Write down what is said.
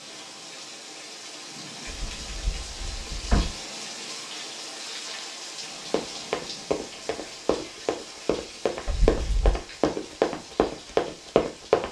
(no speech)